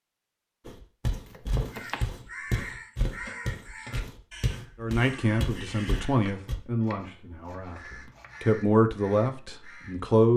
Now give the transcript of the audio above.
Our night camp of December 20th and lunch an hour after. Kept moored to the left and closed.